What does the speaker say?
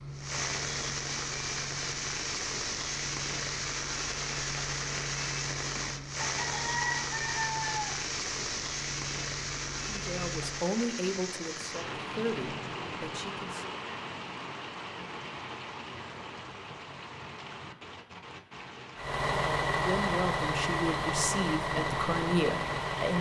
Gail was only able to accept 30 that she could see. Warm welcome she would receive at the Crimea.